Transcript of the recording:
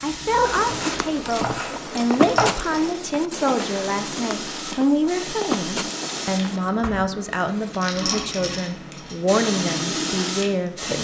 I fell off the table and lit upon the tin soldier last night when we were playing. And Mamma Mouse was out in the barn with her children, warning them to beware of Kit